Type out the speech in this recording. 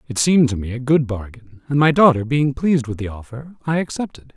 It seemed to me a good bargain, and my daughter being pleased with the offer, I accepted.